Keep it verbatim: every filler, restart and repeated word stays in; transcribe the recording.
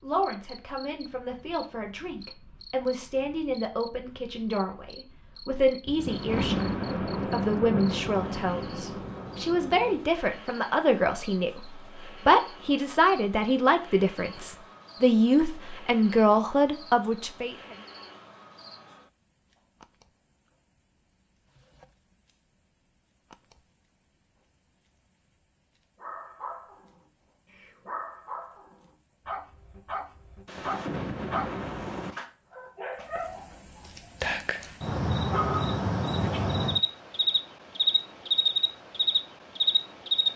Lawrence had come in from the field for a drink, and was standing in the open kitchen doorway, within easy earshot of the women's shrill tones. She was very different from the other girls he knew, but he decided that he liked the difference, the youth and girlhood of which fate had